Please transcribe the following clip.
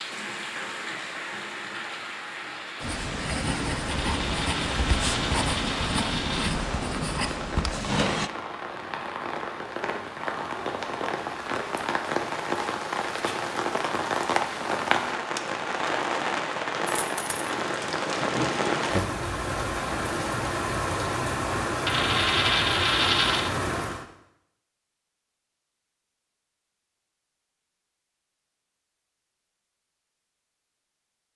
(no speech)